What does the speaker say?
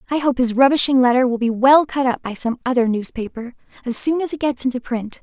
I hope his rubbishing letter will be well cut up by some other newspaper as soon as it gets into print.